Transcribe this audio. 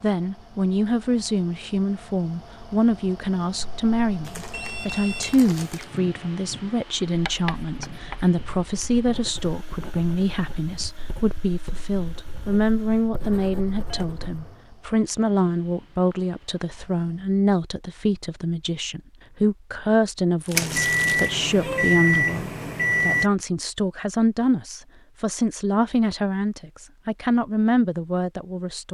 Then, when you have resumed human form, one of you can ask to marry me, that I too may be freed from this wretched enchantment, and the prophecy that a stork would bring me happiness would be fulfilled." Remembering what the maiden had told him, Prince Milan walked boldly up to the throne and knelt at the feet of the magician, who cursed in a voice that shook the underworld. "That dancing stork has undone us, for since laughing at her antics, I cannot remember the word that will restore